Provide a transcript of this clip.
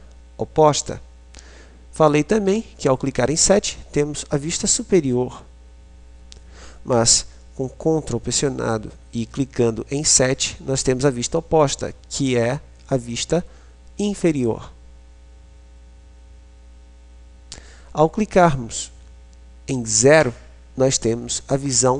oposta. Falei também que ao clicar em 7, temos a vista superior. Mas com Ctrl pressionado e clicando em 7, nós temos a vista oposta, que é a vista inferior. Ao clicarmos em 0, nós temos a visão